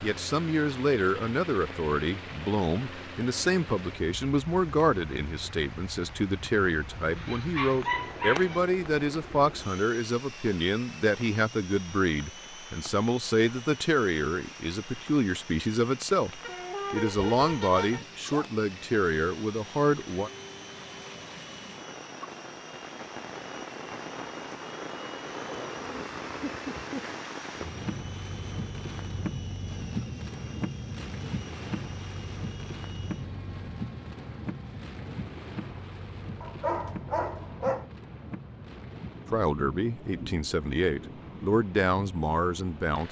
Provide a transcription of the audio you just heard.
Yet some years later, another authority, Blom, in the same publication was more guarded in his statements as to the terrier type when he wrote, "Everybody that is a fox hunter is of opinion that he hath a good breed, and some will say that the terrier is a peculiar species of itself. It is a long-bodied, short-legged terrier with a hard white..." Trial Derby, 1878. Lord Downes, Mars, and Blount